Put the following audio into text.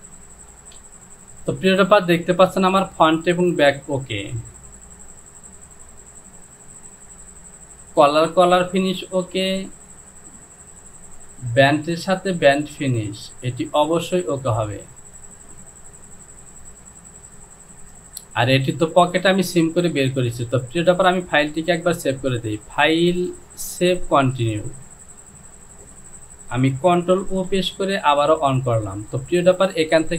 তো প্রিয় ব্যাপার দেখতে পাচ্ছেন আমার ফ্রন্ট এবং ব্যাক ওকে, কলার ফিনিশ ওকে, ব্যান্ডের সাথে ব্যান্ড ফিনিশ এটি অবশ্যই ওকে হবে। আর এটি তো পকেট আমি সিম করে বের করেছি। তো প্রিয় ব্যাপার আমি ফাইলটিকে একবার সেভ করে দিই, ফাইল সেভ কন্টিনিউ, আমি কন্ট্রোল ও প্রেস করে আবারও অন করলাম। তো প্রিয় ব্যাপার এখান থেকে